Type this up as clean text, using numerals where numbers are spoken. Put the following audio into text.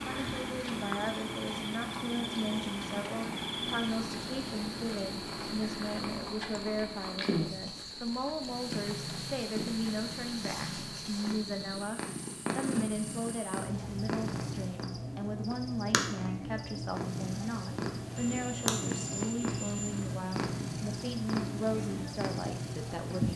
penetrated biographers not failing to mention several prognostications given in this manner, which were verified in later. The Molders say there can be no turning back. Zanella then the midden floated out into the middle of the stream, and with one light hand kept herself within a knot. The narrow shoulders slowly flowing in the wild, and the faint rosy starlight that would